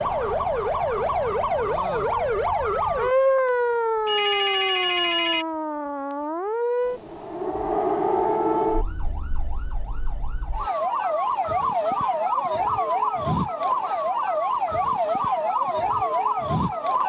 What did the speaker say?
(no speech)